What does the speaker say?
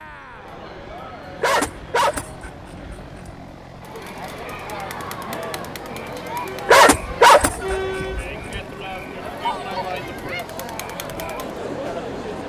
(no speech)